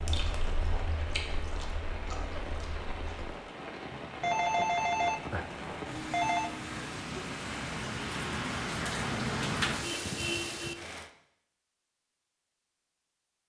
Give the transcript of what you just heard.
(no speech)